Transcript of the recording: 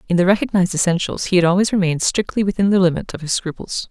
In the recognized essentials, he had always remained strictly within the limit of his scruples.